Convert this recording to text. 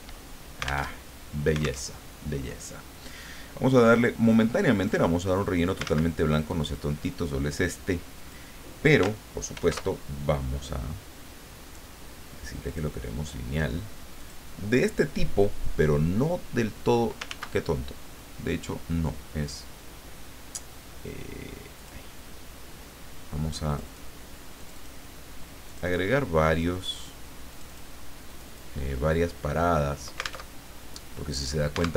Belleza, belleza. Vamos a darle, momentáneamente le vamos a dar un relleno totalmente blanco, no sea tontito, solo es este. Pero, por supuesto, vamos a decirle que lo queremos lineal. De este tipo, pero no del todo, qué tonto. De hecho, no, es... vamos a agregar varias paradas, porque si se da cuenta